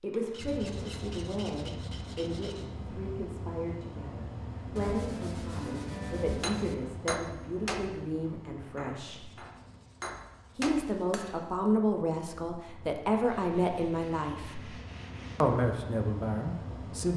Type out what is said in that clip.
It was pretty to see the way in which the three conspired together, planning and plotting with an eagerness that was beautifully green and fresh. He is the most abominable rascal that ever I met in my life. Oh, Miss Neville Byron,